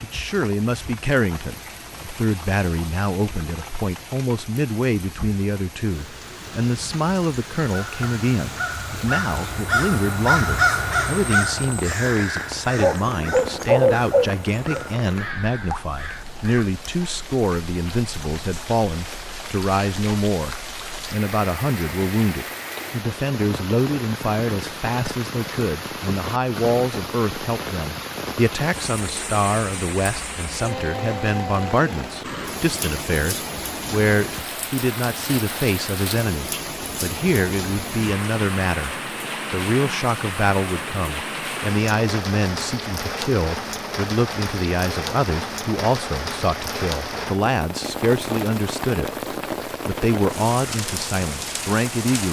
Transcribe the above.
But surely it must be Carrington. The third battery now opened at a point almost midway between the other two, and the smile of the colonel came again. Now it lingered longer. Everything seemed to Harry's excited mind to stand out gigantic and magnified. Nearly 200 of the Invincibles had fallen to rise no more, and about 100 were wounded. The defenders loaded and fired as fast as they could, and the high walls of earth helped them. The attacks on the Star of the West and Sumter had been bombardments, distant affairs, where he did not see the face of his enemy. But here it would be another matter. The real shock of battle would come, and the eyes of men seeking to kill would look into the eyes of others who also sought to kill. The lads scarcely understood it, but they were awed into silence, drank it eagerly,